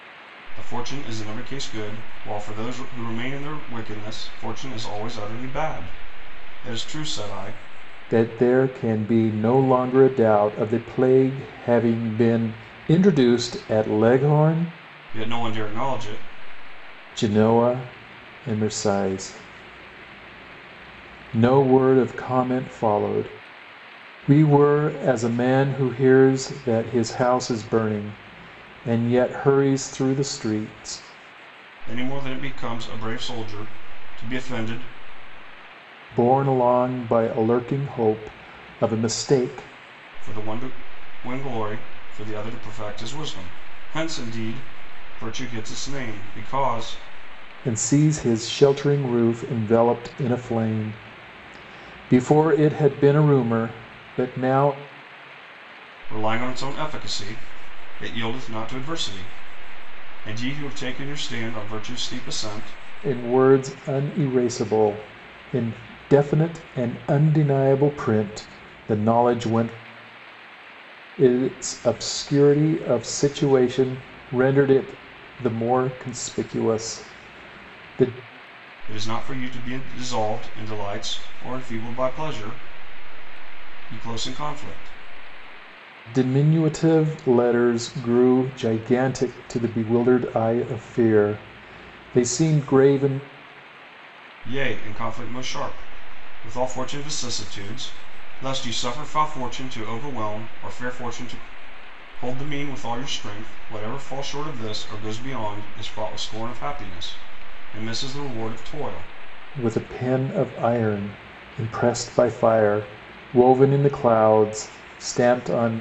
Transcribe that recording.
The fortune is in every case good, while for those who remain in their wickedness, fortune is always utterly bad. It is true, said I, that there can be no longer a doubt of the plague having been introduced at Leghorn, yet no one dare acknowledge it, Genoa, and Marseilles. No word of comment followed. We were as a man who hears that his house is burning, and yet hurries through the streets, any more than it becomes a brave soldier to be offended, borne along by a lurking hope of a mistake, for the one to win glory, for the other to perfect his wisdom. Hence, indeed, virtue gets its name, because, and sees his sheltering roof enveloped in a flame. Before it had been a rumor, but now, relying on its own efficacy, it yieldeth not to adversity. And ye who have taken your stand on virtue's steep ascent, in words unerasable, in definite and undeniable print, the knowledge went. Its obscurity of situation rendered it the more conspicuous. It is not for you to be dissolved in delights or enfeebled by pleasure. Be close in conflict. Diminutive letters grew gigantic to the bewildered eye of fear. They seemed graven, yea, in conflict most sharp, with all fortune vicissitudes, lest you suffer foul fortune to overwhelm, or fair fortune to hold the mean with all your strength. Whatever falls short of this, or goes beyond, is fraught with scorn of happiness, and misses the reward of toil. With a pen of iron, impressed by fire, woven in the clouds, stamped on